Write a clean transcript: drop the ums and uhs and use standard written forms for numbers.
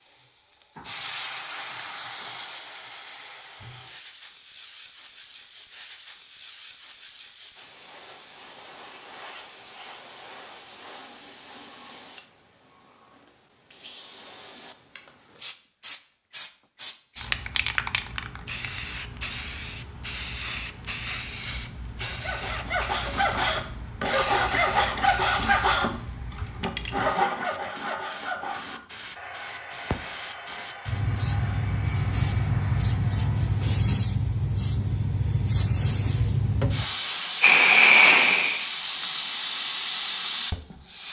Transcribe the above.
(no speech)